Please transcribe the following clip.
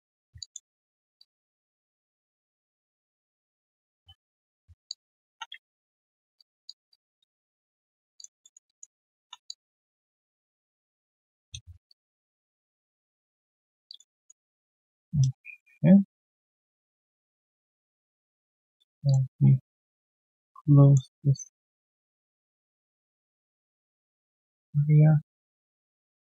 Let me close this area.